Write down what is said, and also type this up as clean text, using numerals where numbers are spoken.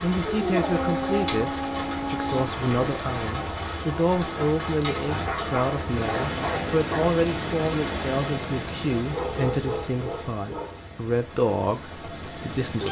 When the details were completed, exhausted with another hour, the door was opened and the anxious crowd of men, who had already formed itself into a queue, entered in single file. A red dog, the distance of